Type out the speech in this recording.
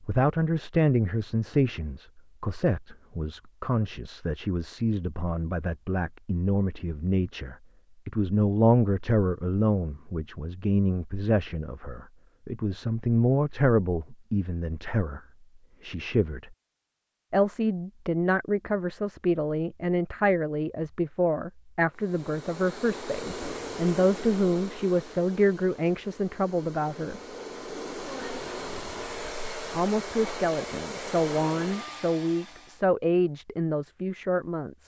Without understanding her sensations, Cosette was conscious that she was seized upon by that black enormity of nature. It was no longer terror alone which was gaining possession of her. It was something more terrible even than terror. She shivered. Elsie did not recover so speedily and entirely as before after the birth of her first babe, and those to whom she was so dear grew anxious and troubled about her, almost to a skeleton, so wan, so weak, so aged in those few short months.